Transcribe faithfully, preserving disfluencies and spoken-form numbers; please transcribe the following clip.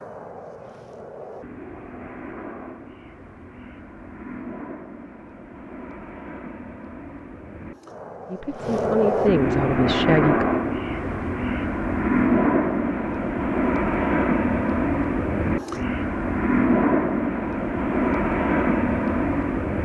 He picked some funny things out of his shaggy coat.